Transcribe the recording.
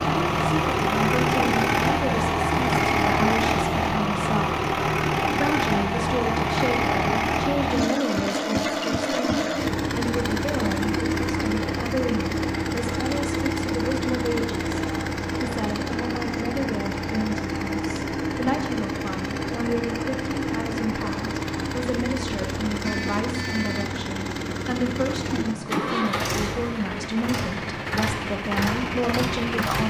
The first homes were finished before he was demoted, lest the family, nor mentioned with all